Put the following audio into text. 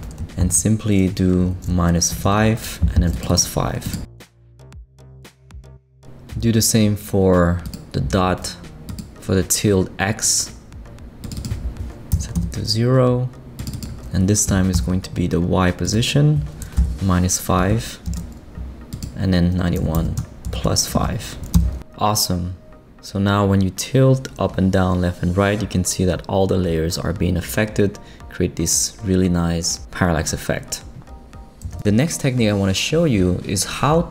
and simply do -5 and then +5. Do the same for the dot, for the tilde x, set it to 0, and this time it's going to be the y position, -5, and then 91 +5. Awesome. So now when you tilt up and down, left and right, you can see that all the layers are being affected, create this really nice parallax effect. The next technique I want to show you is how